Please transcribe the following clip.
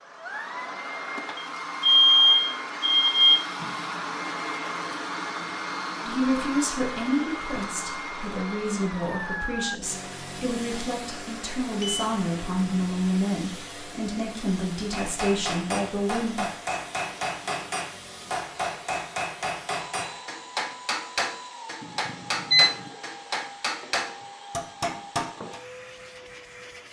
He refused for any request, whether reasonable or capricious, it would reflect eternal dishonor upon him among the men, and make him the detestation of all the women.